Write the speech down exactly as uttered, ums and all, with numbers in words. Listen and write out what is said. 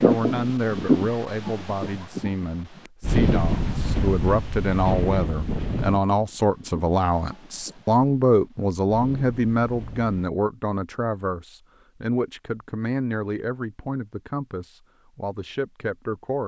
There were none there but real able-bodied seamen, sea-dogs, who had roughed it in all weather, and on all sorts of allowance. Long Boat was a long heavy metalled gun that worked on a traverse, and which could command nearly every point of the compass, while the ship kept her course.